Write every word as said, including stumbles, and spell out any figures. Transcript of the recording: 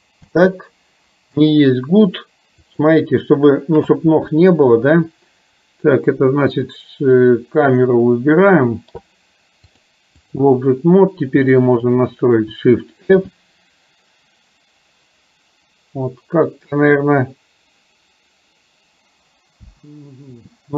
Так, не есть good. Смотрите, чтобы, ну, чтобы ног не было, да. Так, это значит, камеру выбираем. В Object Mode. Теперь ее можно настроить Shift F. Вот как-то, наверное...